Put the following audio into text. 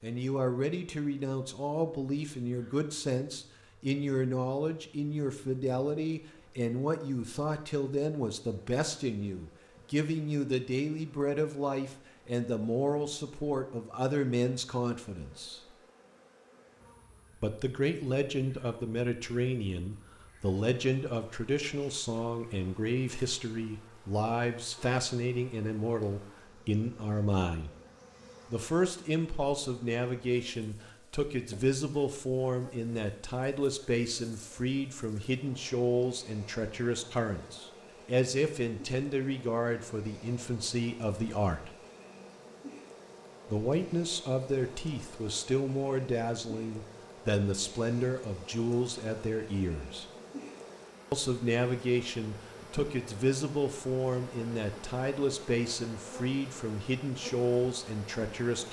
and you are ready to renounce all belief in your good sense, in your knowledge, in your fidelity, and what you thought till then was the best in you, giving you the daily bread of life and the moral support of other men's confidence. But the great legend of the Mediterranean, the legend of traditional song and grave history, lives fascinating and immortal in our mind. The first impulse of navigation took its visible form in that tideless basin freed from hidden shoals and treacherous currents, as if in tender regard for the infancy of the art. The whiteness of their teeth was still more dazzling than the splendor of jewels at their ears. The impulse of navigation took its visible form in that tideless basin freed from hidden shoals and treacherous